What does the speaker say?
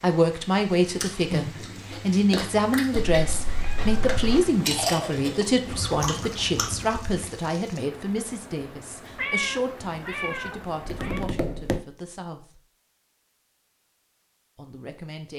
I worked my way to the figure, and in examining the dress, made the pleasing discovery that it was one of the chintz wrappers that I had made for Mrs. Davis a short time before she departed from Washington for the South. On the recommendation